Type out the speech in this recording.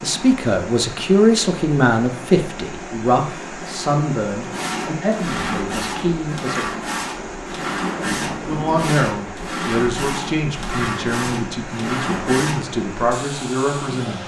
The speaker was a curious-looking man of 50, rough, sunburned, and evidently as keen as a... When long Herald, letters were exchanged between the chairman of the two committees reporting as to the progress of their representatives.